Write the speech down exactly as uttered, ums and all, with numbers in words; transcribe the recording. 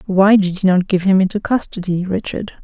Why did you not give him into custody, Richard?